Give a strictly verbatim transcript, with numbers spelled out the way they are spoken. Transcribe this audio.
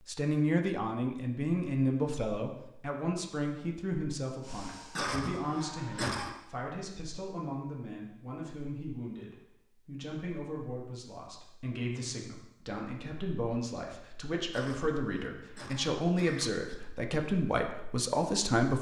Standing near the awning and being a nimble fellow, at one spring he threw himself upon it, drew the arms to him, fired his pistol among the men, one of whom he wounded, who jumping overboard was lost, and gave the signal, down in Captain Bowen's life, to which I refer the reader, and shall only observe that Captain White was all this time before